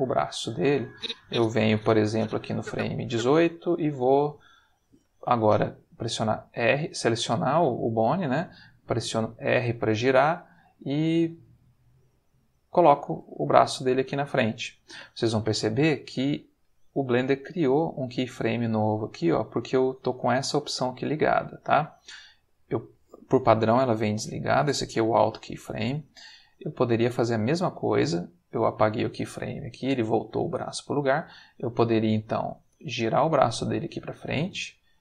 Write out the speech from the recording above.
o braço dele. Eu venho, por exemplo, aqui no frame 18 e vou agora pressionar R, selecionar o Bone, né? Pressiono R para girar e coloco o braço dele aqui na frente. Vocês vão perceber que o Blender criou um keyframe novo aqui, ó, porque eu estou com essa opção aqui ligada, tá? Por padrão ela vem desligada, esse aqui é o Auto Keyframe. Eu poderia fazer a mesma coisa, eu apaguei o keyframe aqui, ele voltou o braço para o lugar. Eu poderia então girar o braço dele aqui para frente